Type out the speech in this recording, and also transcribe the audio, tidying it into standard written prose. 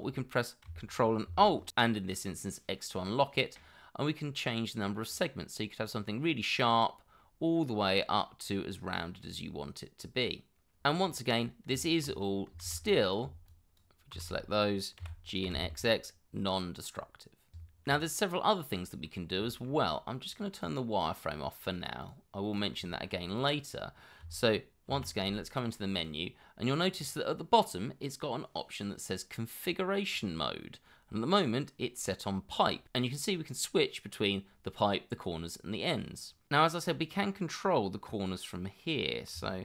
We can press Control and Alt, and in this instance X to unlock it, and we can change the number of segments. So you could have something really sharp all the way up to as rounded as you want it to be. And once again, this is all still, if we just select those, G and XX, non-destructive. Now there's several other things that we can do as well. I'm just going to turn the wireframe off for now. I will mention that again later. So once again, let's come into the menu, and you'll notice that at the bottom it's got an option that says configuration mode, and at the moment it's set on pipe, and you can see we can switch between the pipe, the corners and the ends. Now as I said, we can control the corners from here, so